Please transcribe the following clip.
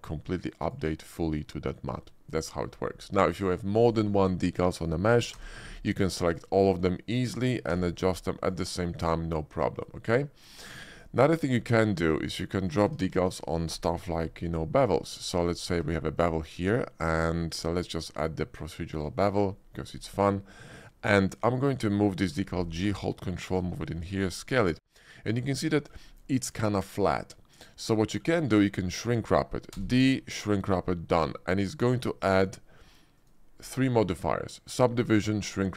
completely update fully to that matte. That's how it works. Now, if you have more than one decals on a mesh, you can select all of them easily and adjust them at the same time, no problem, okay? Another thing you can do is you can drop decals on stuff like, you know, bevels. So let's say we have a bevel here, and so let's just add the procedural bevel because it's fun. And I'm going to move this decal G, hold Control, move it in here, scale it. And you can see that it's kind of flat. So what you can do, you can shrink wrap it, shrink wrap it, done. And it's going to add 3 modifiers: subdivision, shrink